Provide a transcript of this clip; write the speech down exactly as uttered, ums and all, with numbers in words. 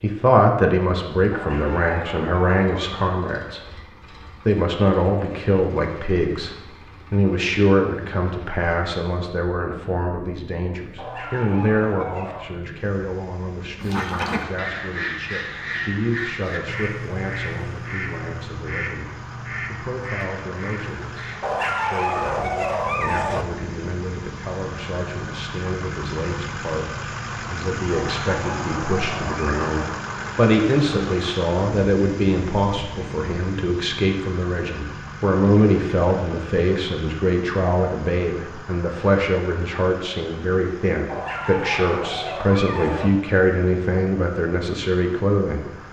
He thought that he must break from the ranks and harangue his comrades. They must not all be killed like pigs, and he was sure it would come to pass unless they were informed of these dangers. Here and there were officers carried along on the stream like exasperated ships. The youth shot a swift glance along the three ranks of the regiment. The profiles were motionless. Afterward he remembered that the colored sergeant was standing with his legs apart, as if he expected to be pushed to the ground. But he instantly saw that it would be impossible for him to escape from the regiment. For a moment he felt in the face of his great trial like a babe, and the flesh over his heart seemed very thin, thick shirts. Presently few carried anything but their necessary clothing.